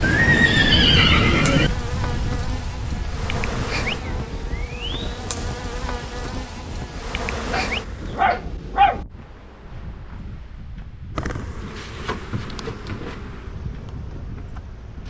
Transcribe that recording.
(no speech)